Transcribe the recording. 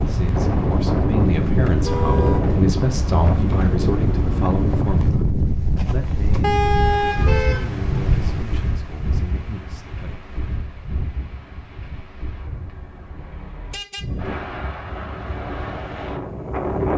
This is, of course, mainly a parent's problem and is best solved by resorting to the following formula. Let A belong to a polynomial distribution space in the East of P.